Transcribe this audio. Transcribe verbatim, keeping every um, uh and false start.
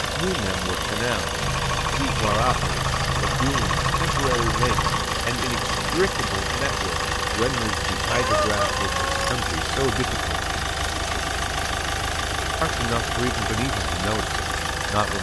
Between them were canals, two huarapes, lagoons, temporary lakes, an inextricable network renders the hydrograph of this country so difficult. Harsh enough for even Benito to notice, not